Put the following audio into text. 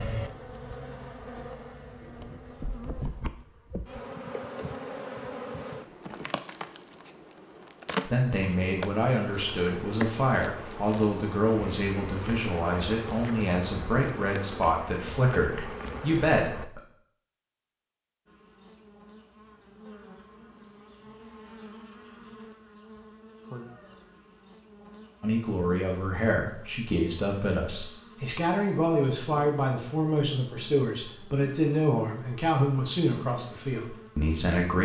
Then they made what I understood was a fire, although the girl was able to visualize it only as a bright red spot that flickered. You bet. Funny glory of her hair, she gazed up at us. A scattering volley was fired by the foremost of the pursuers, but it did no harm, and Calhoun was soon across the field. And a great